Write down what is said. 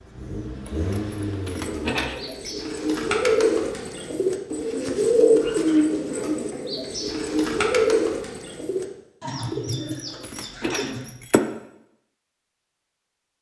(no speech)